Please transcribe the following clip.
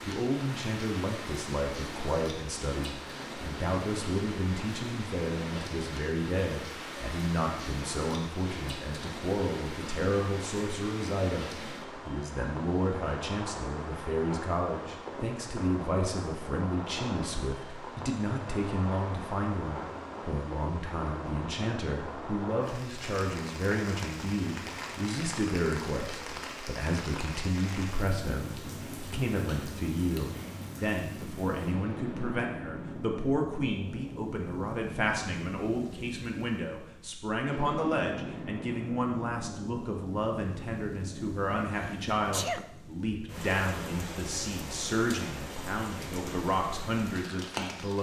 The old enchanter liked this life of quiet and study, and doubtless would have been teaching Fairlane this very day, had he not been so unfortunate as to quarrel with the terrible sorcerer Zyda, who was then Lord High Chancellor of the Fairies' College. Thanks to the advice of a friendly Chimney Swift, it did not take him long to find one. For a long time, the enchanter, who loved his charges very much indeed, resisted their request, but as they continued to press him, came at length to yield. Then, before anyone could prevent her, the poor queen beat open the rotted fastening of an old casement window, sprang upon the ledge, and giving one last look of love and tenderness to her unhappy child, leaped down into the sea, surging and pounding over the rocks hundreds of feet below.